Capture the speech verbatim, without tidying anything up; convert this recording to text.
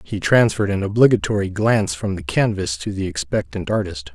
He transferred an obligatory glance from the canvas to the expectant artist.